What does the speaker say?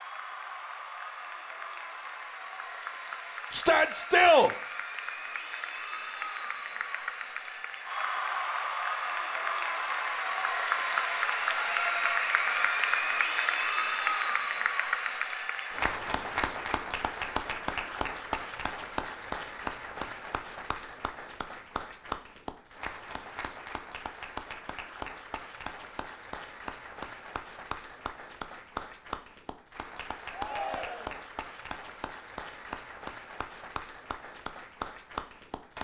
Stand still!